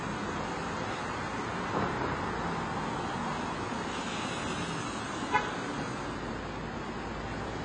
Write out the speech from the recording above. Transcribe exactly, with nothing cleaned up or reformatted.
(no speech)